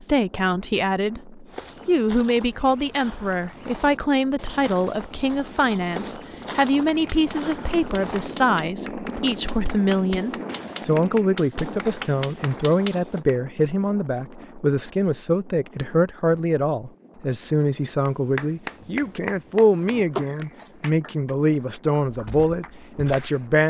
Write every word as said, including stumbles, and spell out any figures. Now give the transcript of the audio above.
Stay, Count, he added. You who may be called the Emperor, if I claim the title of King of Finance, have you many pieces of paper of this size, each worth a million? So Uncle Wiggily picked up a stone and throwing it at the bear, hit him on the back, where the skin was so thick it hurt hardly at all. As soon as he saw Uncle Wiggily, "You can't fool me again, making believe a stone is a bullet, and that you're bad